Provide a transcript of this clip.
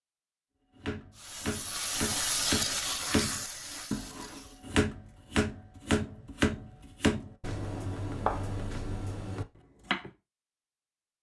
(no speech)